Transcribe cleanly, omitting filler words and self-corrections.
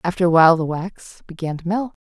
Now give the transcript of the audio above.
After a while, the wax began to melt.